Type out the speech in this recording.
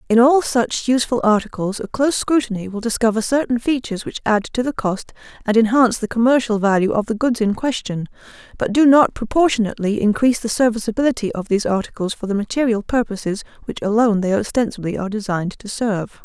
In all such useful articles, a close scrutiny will discover certain features which add to the cost and enhance the commercial value of the goods in question, but do not proportionately increase the serviceability of these articles for the material purposes which alone they ostensibly are designed to serve.